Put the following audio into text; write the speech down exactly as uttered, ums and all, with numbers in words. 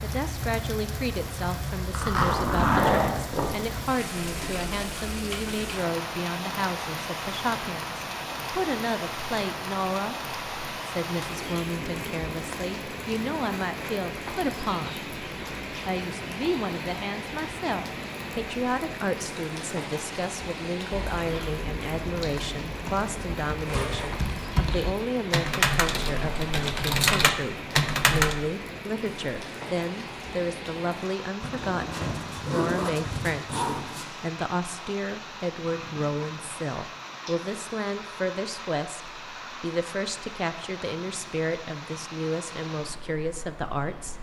The dust gradually freed itself from the cinders above the tracks, and it hardened into a handsome, newly made road beyond the houses of the shop hands. "Put another plate, Nora," said Missus Wilmington carelessly. "You know I might feel put upon. I used to be one of the hands myself." Patriotic art students had discussed with mingled irony and admiration the Boston domination of the only American culture of the nineteenth century, namely literature. Then there is the lovely, unforgotten Nora May French and the austere Edward Rowland Sill. Will this land furthest west be the first to capture the inner spirit of this newest and most curious of the arts?